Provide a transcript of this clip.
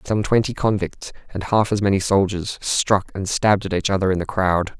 Some 20 convicts and half as many soldiers struck and stabbed at each other in the crowd.